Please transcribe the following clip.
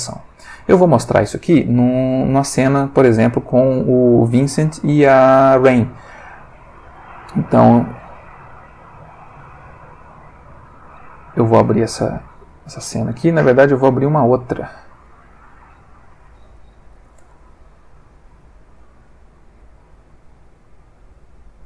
Eu vou mostrar isso aqui numa cena, por exemplo, com o Vincent e a Rain. Então, eu vou abrir essa cena aqui. Na verdade, eu vou abrir uma outra.